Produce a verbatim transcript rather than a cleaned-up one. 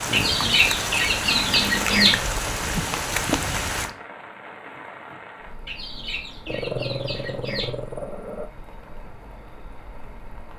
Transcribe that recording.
(no speech)